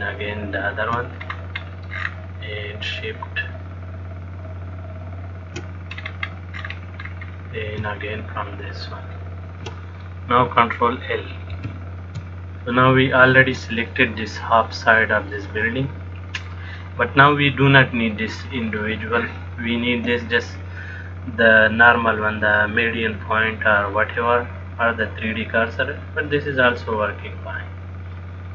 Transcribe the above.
again the other one, and shift, then again from this one. Now Control L. So now we already selected this half side of this building, but now we do not need this individual. We need this just the normal one, the median point or whatever, or the 3D cursor, but this is also working fine.